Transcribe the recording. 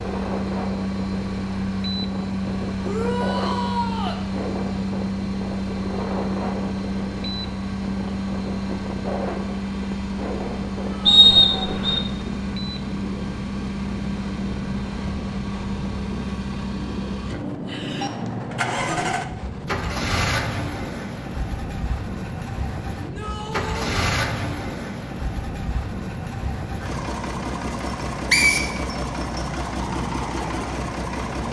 (no speech)